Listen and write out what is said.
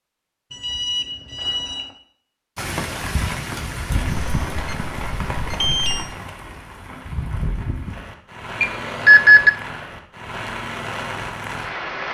(no speech)